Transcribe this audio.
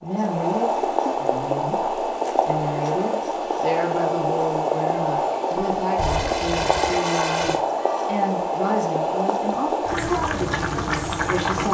Meia-noite, there by the wall where Lord Ragnar stood through the night, and rising, went and off beside the chamber where she saw